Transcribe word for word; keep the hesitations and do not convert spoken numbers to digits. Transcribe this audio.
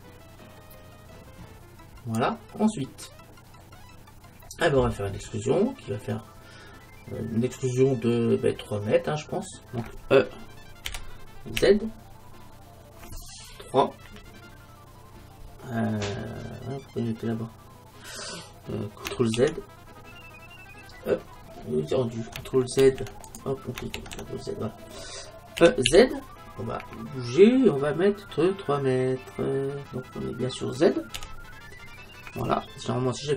Voilà. Ensuite, ah ben on va faire une extrusion qui va faire une extrusion de ben, trois mètres, hein, je pense. Donc E, Z, trois. Euh, pourquoi il était là-bas? euh, contrôle Z. E, il est rendu. contrôle Z. Hop, on clique. contrôle Z, voilà. E, Z. On va bouger, on va mettre trois mètres. Donc on est bien sur Z. Voilà. Normalement, si j'ai